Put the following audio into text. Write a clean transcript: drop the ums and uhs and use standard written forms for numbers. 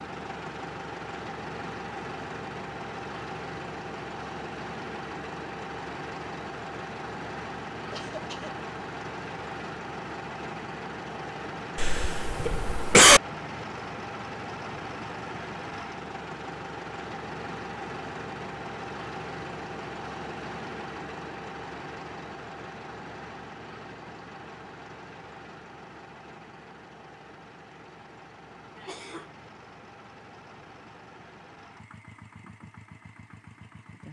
(no speech)